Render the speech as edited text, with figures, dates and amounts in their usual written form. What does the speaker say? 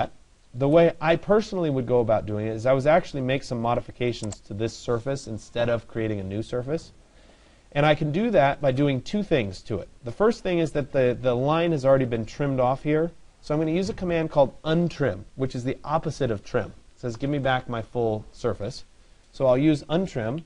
The way I personally would go about doing it is I would actually make some modifications to this surface instead of creating a new surface. And I can do that by doing two things to it. The first thing is that the line has already been trimmed off here. So I'm going to use a command called untrim, which is the opposite of trim. It says give me back my full surface. So I'll use untrim.